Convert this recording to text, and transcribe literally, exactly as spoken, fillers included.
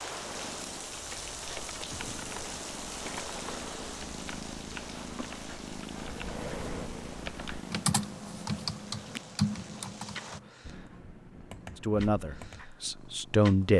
Let's do another. S- stone dish.